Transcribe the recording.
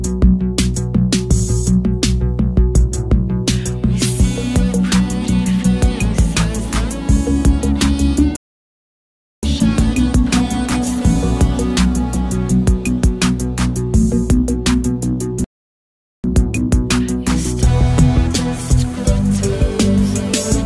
(no speech)